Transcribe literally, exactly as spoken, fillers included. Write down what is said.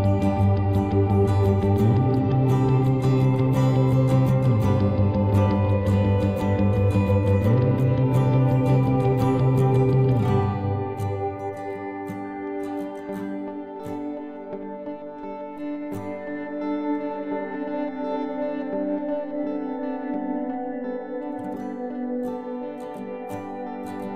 (no speech)